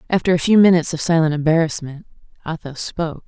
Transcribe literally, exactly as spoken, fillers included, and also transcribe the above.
After a few minutes of silent embarrassment, Athos spoke.